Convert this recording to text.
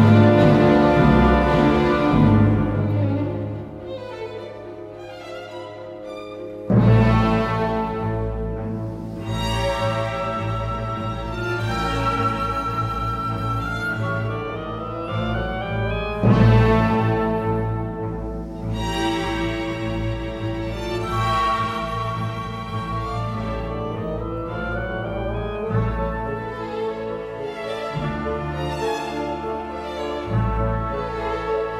(no speech)